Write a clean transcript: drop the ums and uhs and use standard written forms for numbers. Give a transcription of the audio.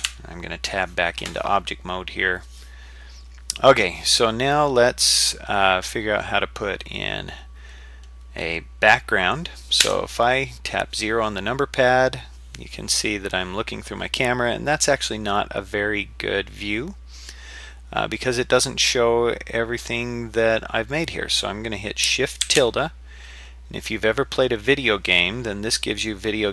I'm going to tab back into object mode here. Okay, so now let's figure out how to put in a background. So if I tap 0 on the number pad, you can see that I'm looking through my camera, and that's actually not a very good view because it doesn't show everything that I've made here. So I'm going to hit Shift tilde, and if you've ever played a video game, then this gives you video